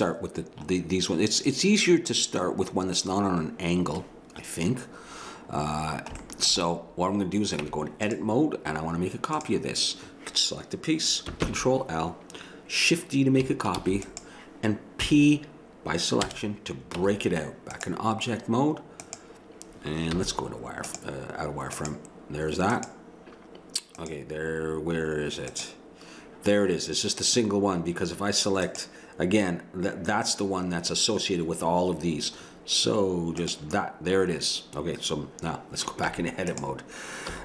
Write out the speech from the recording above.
start with these ones. It's easier to start with one that's not on an angle, I think. So what I'm going to do is I'm going to go in edit mode, and I want to make a copy of this. Select a piece, Control L, Shift D to make a copy, and P by selection to break it out. Back in object mode, and let's go to out of wireframe. There's that. Okay, there. Where is it? There it is. It's just a single one, because if I select again, that's the one that's associated with all of these. So just that, there it is. Okay, so now let's go back into edit mode.